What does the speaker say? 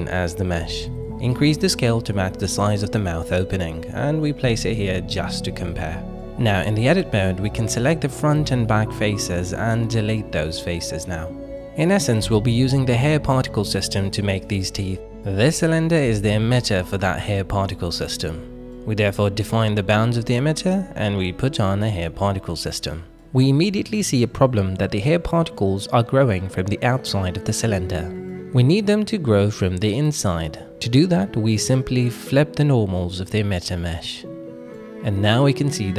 as the mesh. Increase the scale to match the size of the mouth opening, and we place it here just to compare. Now in the edit mode, we can select the front and back faces and delete those faces now. In essence, we'll be using the hair particle system to make these teeth. This cylinder is the emitter for that hair particle system. We therefore define the bounds of the emitter and we put on a hair particle system. We immediately see a problem that the hair particles are growing from the outside of the cylinder. We need them to grow from the inside. To do that, we simply flip the normals of the emitter mesh. And now we can see